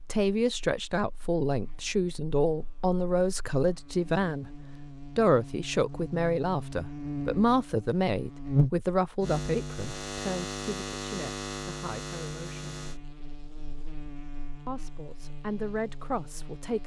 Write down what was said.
Tavia stretched out full-length, shoes and all, on the rose-coloured divan. Dorothy shook with merry laughter, but Martha, the maid, with the ruffled-up apron, turned to the kitchenette to hide her emotion. Passports and the Red Cross will take